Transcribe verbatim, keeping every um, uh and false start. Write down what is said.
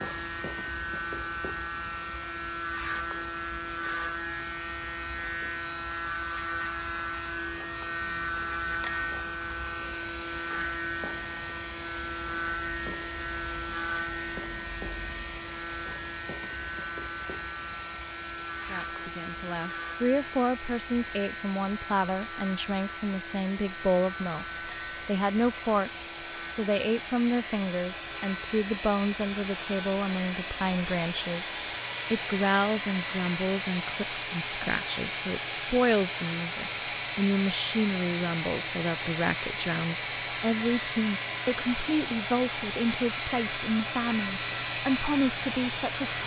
Began to laugh. Three or four persons ate from one platter and drank from the same big bowl of milk. They had no forks, so they ate from their fingers and threw the bones under the table among the pine branches. It growls and grumbles and clicks and scratches, so it spoils the music, and your machinery rumbles so that the racket drowns every tune. It completely vaulted into its place in the family, and promised to be such a